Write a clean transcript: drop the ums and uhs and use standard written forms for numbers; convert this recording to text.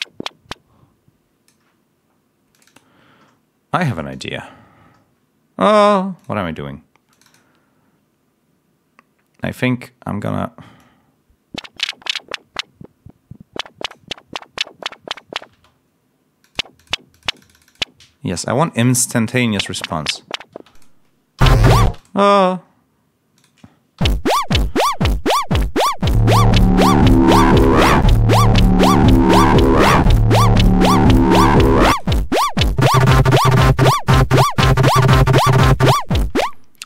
I have an idea. Oh, what am I doing? I think I'm gonna... Yes, I want instantaneous response. Oh.